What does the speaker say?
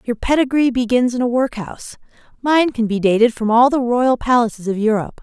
Your pedigree begins in a workhouse. Mine can be dated from all the royal palaces of Europe.